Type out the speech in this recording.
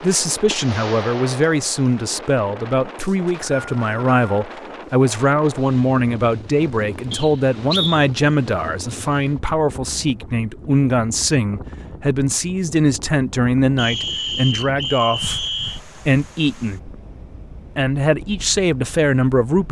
This suspicion, however, was very soon dispelled. About 3 weeks after my arrival, I was roused one morning about daybreak and told that one of my jemadars, a fine, powerful Sikh named Ungan Singh, had been seized in his tent during the night and dragged off and eaten, and had each saved a fair number of rupees.